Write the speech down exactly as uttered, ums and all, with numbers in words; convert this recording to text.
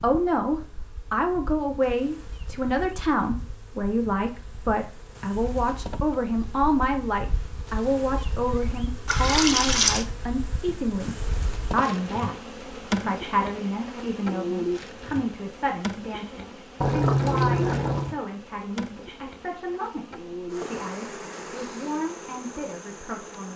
"Oh, no, I will go away to another town where you like, but I will watch over him all my life. I will watch over him all my life unceasingly." "God and that!" cried Caterina, seizing the lute, coming to a sudden standstill. "And why are you so antagonistic at such a moment?" she added, with warm and bitter reproachfulness.